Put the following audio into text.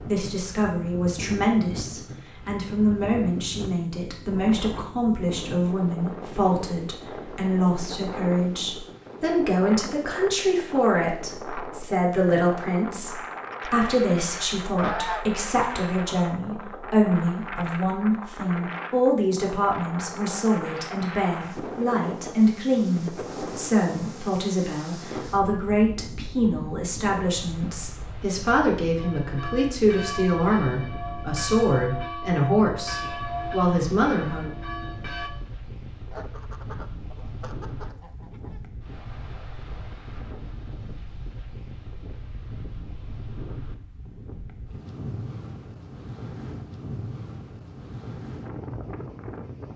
This discovery was tremendous, and from the moment she made it, the most accomplished of women faltered and lost her courage. "Then go into the country for it," said the little Prince. After this she thought, except of her journey, only of one thing. All these departments were solid and bare, light and clean. So, thought Isabelle, are the great penal establishments. His father gave him a complete suit of steel armor, a sword, and a horse, while his mother hung